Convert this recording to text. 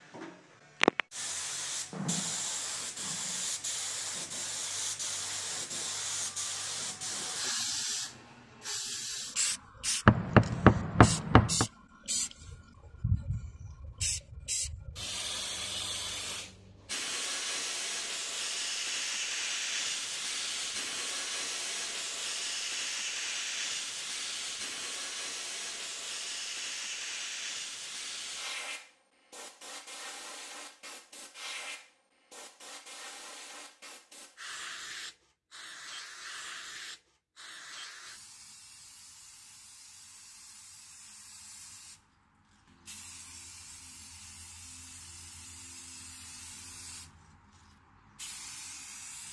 (no speech)